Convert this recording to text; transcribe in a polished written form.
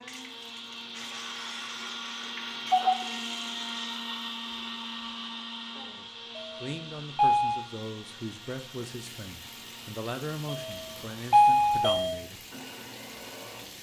Leaned on the persons of those whose breath was his friend, and the latter emotion for an instant predominated.